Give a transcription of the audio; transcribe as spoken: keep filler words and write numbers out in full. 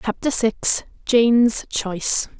Chapter six. Jane's Choice.